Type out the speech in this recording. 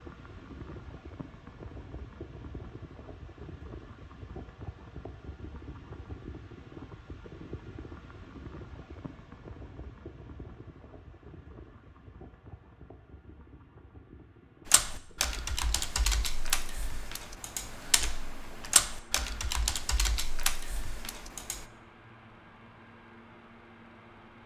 (no speech)